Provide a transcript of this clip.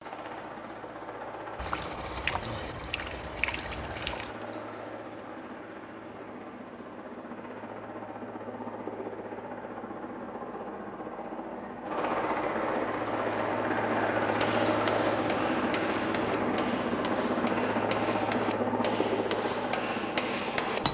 (no speech)